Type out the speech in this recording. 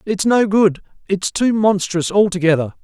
It's no good. It's too monstrous altogether.